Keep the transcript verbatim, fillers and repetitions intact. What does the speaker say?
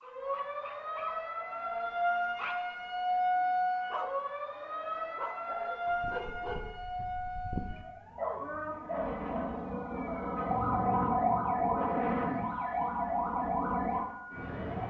(no speech)